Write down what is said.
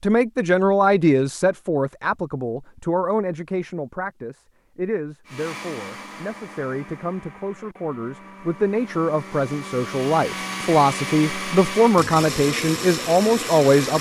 To make the general ideas set forth applicable to our own educational practice, it is, therefore, necessary to come to closer quarters with the nature of present social life. Philosophy, the former connotation, is almost always a